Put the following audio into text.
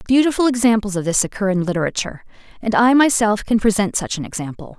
Beautiful examples of this occur in literature, and I myself can present such an example.